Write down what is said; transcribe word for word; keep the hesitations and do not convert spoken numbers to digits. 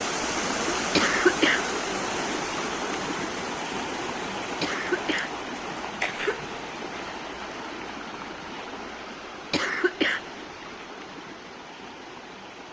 (no speech)